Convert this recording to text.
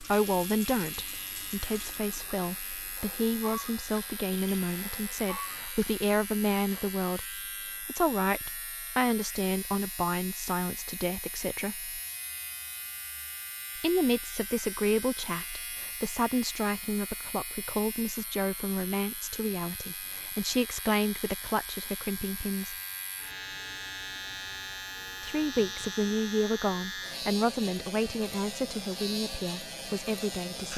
Oh well, then don't." And Ted's face fell, but he was himself again in a moment, and said, with the air of a man of the world, "It's all right. I understand honour binds, silence to death, etc." In the midst of this agreeable chat, the sudden striking of a clock recalled Mrs. Joe from romance to reality, and she exclaimed with a clutch at her crimping pins, 3 weeks of the new year were gone, and Rosamond, awaiting an answer to her winning appeal, was every day December.